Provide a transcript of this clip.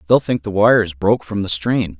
They'll think the wires broke from the strain.